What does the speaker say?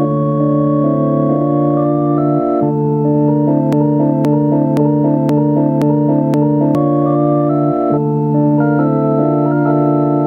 (no speech)